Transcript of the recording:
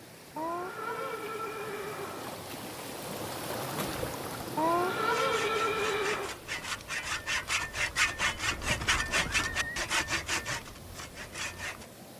(no speech)